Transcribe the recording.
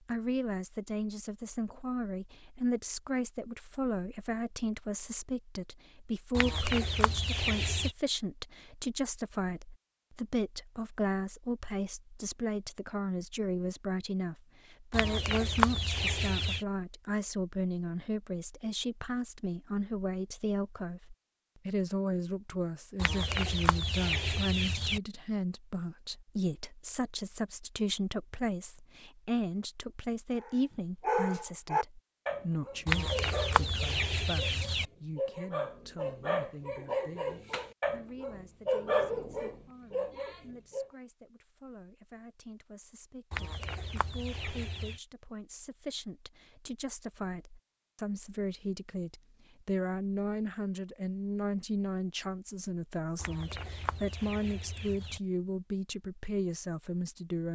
I realized the dangers of this inquiry and the disgrace that would follow if our attempt was suspected before proof reached a point sufficient to justify it. The bit of glass or paste displayed to the coroner's jury was bright enough, but it was not the star of light I saw burning on her breast as she passed me on her way to the alcove. "It has always looked to us as if written in the dark by an agitated hand, but..." "Yet such a substitution took place, and took place that evening," I insisted. "Not yet," declared Father. "You cannot tell anything about that." I realized the dangers of this inquiry and the disgrace that would follow if our attempt was suspected before proof reached a point sufficient to justify it. "Some severity," he declared. "There are 999 chances in 1,000 that my next word to you will be to prepare yourself for Mr. Duro.